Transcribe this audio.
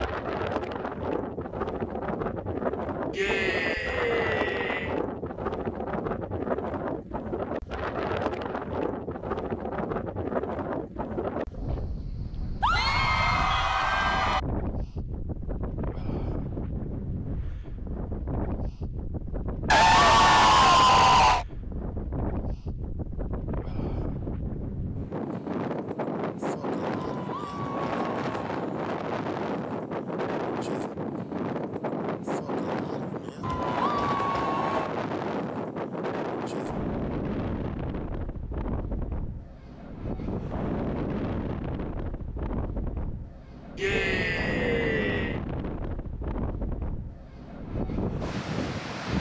(no speech)